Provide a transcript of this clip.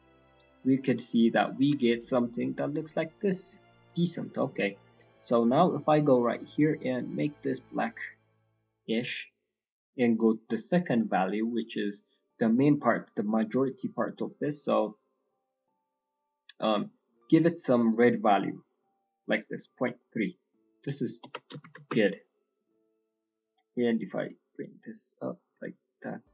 we could see that we get something that looks like this. Decent. Okay, so now if I go right here and make this black-ish and go to the second value, which is the main part, the majority part of this, so give it some red value like this, 0.3. This is good. And if I bring this up like that,